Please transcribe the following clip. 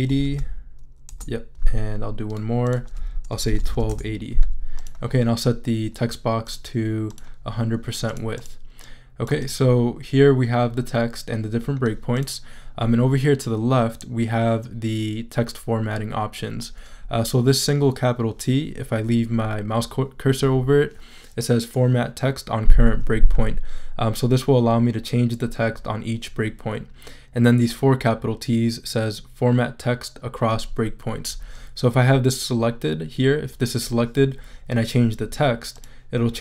80. Yep, and I'll do one more. I'll say 1280. Okay, and I'll set the text box to 100% width. Okay, so here we have the text and the different breakpoints. And over here to the left, we have the text formatting options. So this single capital T, if I leave my mouse cursor over it, it says format text on current breakpoint. So this will allow me to change the text on each breakpoint. And then these 4 capital T's says format text across breakpoints. So if I have this selected here, if this is selected and I change the text, it'll